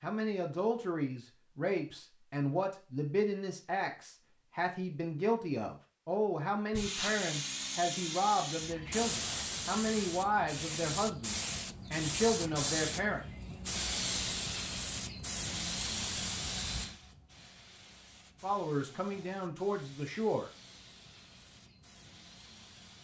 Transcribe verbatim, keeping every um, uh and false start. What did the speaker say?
How many adulteries, rapes, and what libidinous acts hath he been guilty of? Oh, how many parents has he robbed of their children? How many wives of their husbands, and children of their parents? Followers coming down towards the shore.